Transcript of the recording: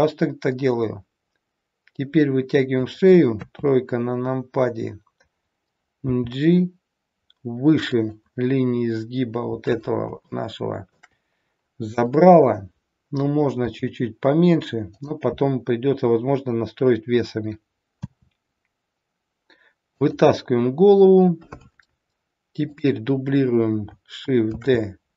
Просто это делаю. Теперь вытягиваем шею. Тройка на нампаде. G. Выше линии сгиба вот этого нашего забрала. Ну, можно чуть-чуть поменьше. Но потом придется, возможно, настроить весами. Вытаскиваем голову. Теперь дублируем Shift-D